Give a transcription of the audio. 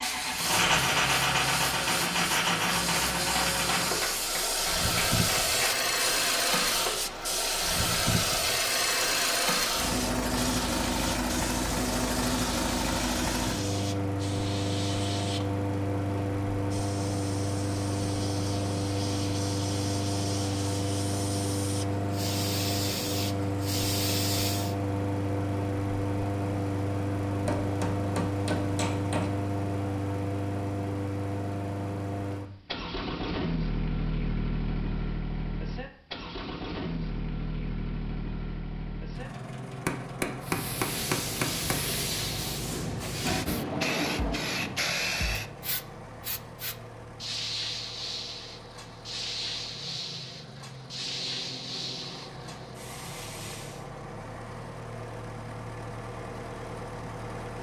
(no speech)